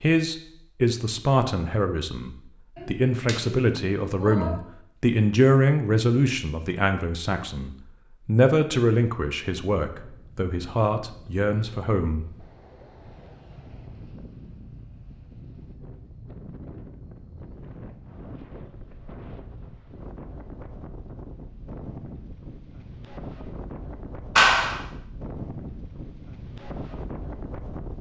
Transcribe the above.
His is the Spartan heroism, the inflexibility of the Roman, the enduring resolution of the Anglo-Saxon, never to relinquish his work, though his heart yearns for home.